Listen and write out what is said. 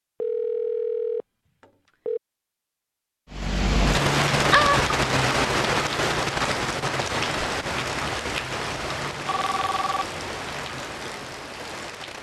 (no speech)